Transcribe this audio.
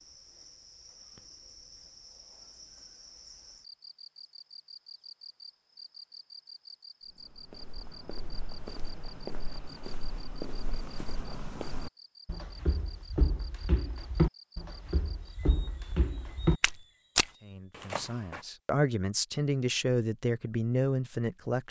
From science. Arguments tending to show that there could be no infinite collection